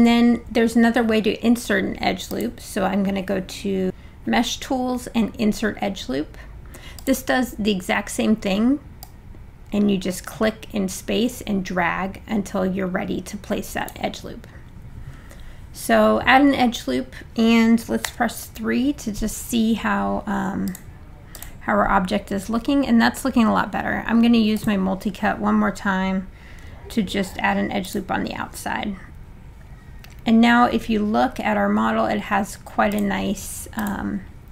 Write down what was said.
And then there's another way to insert an edge loop. So I'm going to go to Mesh Tools and Insert Edge Loop. This does the exact same thing, and you just click in space and drag until you're ready to place that edge loop. So add an edge loop, and let's press 3 to just see how our object is looking, and that's looking a lot better. I'm going to use my multi-cut one more time to just add an edge loop on the outside. And now if you look at our model, it has quite a nice